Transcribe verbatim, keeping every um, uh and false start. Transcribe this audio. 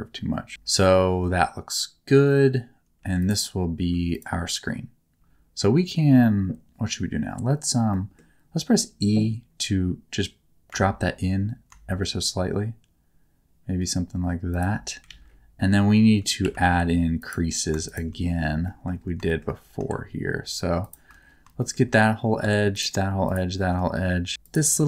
too much. So that looks good. And this will be our screen. So we can, what should we do now? Let's um, let's press E to just drop that in ever so slightly. Maybe something like that. And then we need to add in creases again, like we did before here. So let's get that whole edge, that whole edge, that whole edge. This little